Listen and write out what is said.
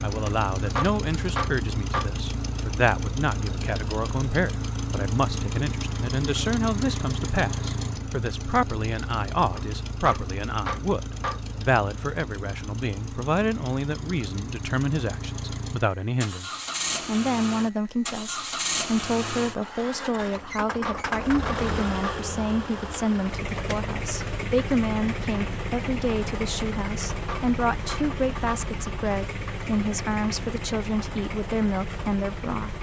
I will allow that no interest urges me to this, for that would not give a categorical imperative. But I must take an interest in it, and discern how this comes to pass. For this properly an I ought is properly an I would, valid for every rational being, provided only that reason determine his actions, without any hindrance. And then one of them confessed, and told her the whole story of how they had frightened the baker man for saying he would send them to the poorhouse. The baker man came every day to the shoe house, and brought 2 great baskets of bread in his arms for the children to eat with their milk and their broth.